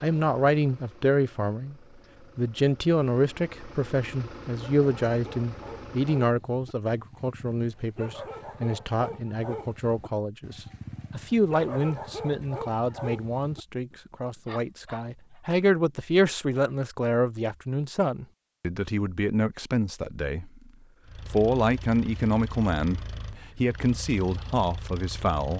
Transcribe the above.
I am not writing of dairy farming, the genteel and aristocratic profession as eulogized in leading articles of agricultural newspapers and as taught in agricultural colleges. A few light wind-smitten clouds made wan streaks across the white sky, haggard with the fierce, relentless glare of the afternoon sun. That he would be at no expense that day, for, like an economical man, he had concealed half of his fowl